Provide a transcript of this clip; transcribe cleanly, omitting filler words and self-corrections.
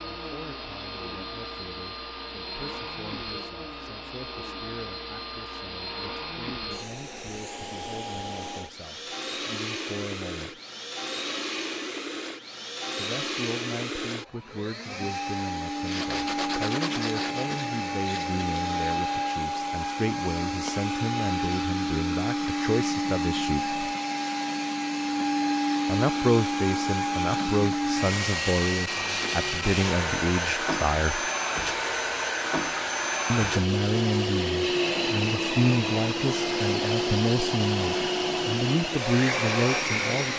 before her time they went no further, for Persephone herself sent forth the spirit of actor's soul, which craved with many tears to behold women of herself, even for a moment. The rest the old man pleased with words of wisdom and let them go. Peiringius only he bade remain there with the chiefs, and straightway he sent him and bade him bring back the choicest of his sheep. And up rose Jason, and up rose the sons of Boreas, at the bidding of the aged sire. And of the Marian breeze, and the fume of Lycus, and Alpamosian lake, and beneath the breeze the ropes and all the